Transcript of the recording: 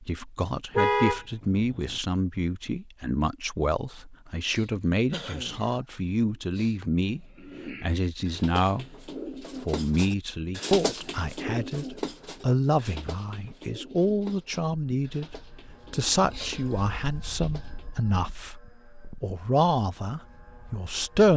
If God had gifted me with some beauty and much wealth, I should have made it as hard for you to leave me as it is now for me to leave. But I added, a loving eye is all the charm needed. To such you are handsome enough, or rather your stern